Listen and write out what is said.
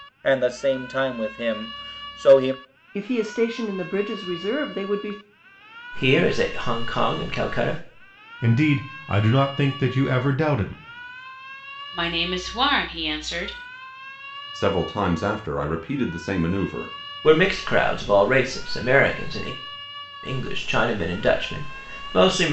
and the same time with him. So if he is stationed in the Bridges Reserve, they would be... Here is it Hong Kong and Calcutta? Indeed, I do not think that you ever doubted. My name is Huan, he answered. Several times after, I repeated the same maneuver. We're mixed crowds of all races, Americans and English, Chinamen and Dutchmen, mostly